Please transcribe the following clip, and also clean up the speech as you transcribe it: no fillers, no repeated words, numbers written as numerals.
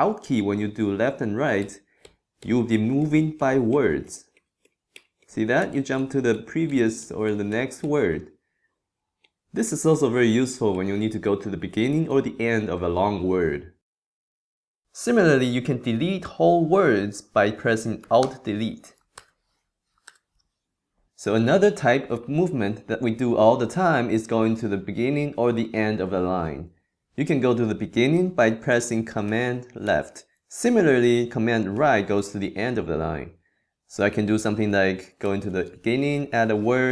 Alt key, when you do left and right, you'll be moving by words. See that? You jump to the previous or the next word. This is also very useful when you need to go to the beginning or the end of a long word. Similarly, you can delete whole words by pressing Alt-Delete. So another type of movement that we do all the time is going to the beginning or the end of a line. You can go to the beginning by pressing Command Left. Similarly, Command Right goes to the end of the line. So I can do something like going to the beginning, add a word,